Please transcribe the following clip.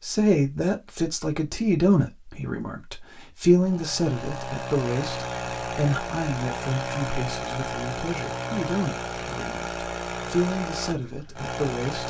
"Say, that fits like a tea, don't it?" he remarked, feeling the sedative at the wrist and eyeing it for a few paces with real pleasure. "Hey, don't it?" he remarked, feeling the sedative at the wrist